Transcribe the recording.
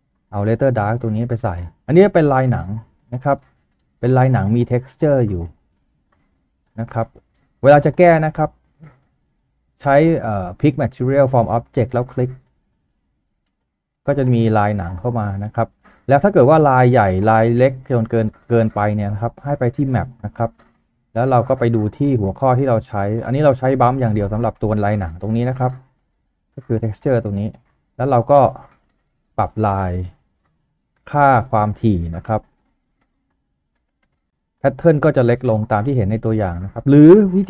เอาเลเตอร์ดาร์กตัวนี้ไปใส่อันนี้เป็นลายหนังนะครับเป็นลายหนังมี texture อยู่นะครับเวลาจะแก้นะครับใช้ pick material from object แล้วคลิกก็จะมีลายหนังเข้ามานะครับแล้วถ้าเกิดว่าลายใหญ่ลายเล็กจนเกินไปเนี่ยนะครับให้ไปที่ map นะครับแล้วเราก็ไปดูที่หัวข้อที่เราใช้อันนี้เราใช้บัมป์อย่างเดียวสำหรับตัวลายหนังตรงนี้นะครับก็คือ texture ตรงนี้แล้วเราก็ปรับลายค่าความถี่นะครับแพทเทิร์นก็จะเล็กลงตามที่เห็นในตัวอย่างนะครับหรือวิ